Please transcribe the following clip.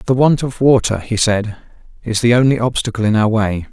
"The want of water," he said, "is the only obstacle in our way.